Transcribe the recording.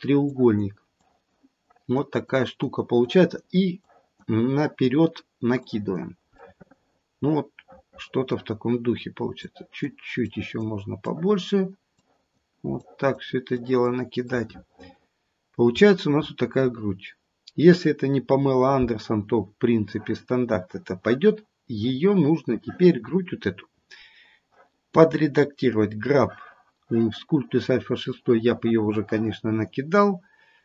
треугольник. Вот такая штука получается. И наперед накидываем. Ну вот что-то в таком духе получится. Чуть-чуть еще можно побольше. Вот так все это дело накидать. Получается у нас вот такая грудь. Если это не Памела Андерсон, то в принципе стандарт это пойдет. Ее нужно теперь грудь вот эту подредактировать. Граб в Sculptris Alpha 6 я бы ее уже, конечно, накидал.